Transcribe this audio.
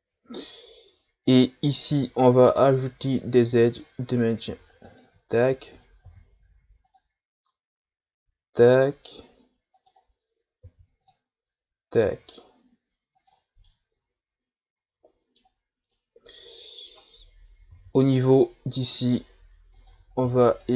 Et ici on va ajouter des edges de maintien. Tac, tac, tac. Au niveau d'ici, on va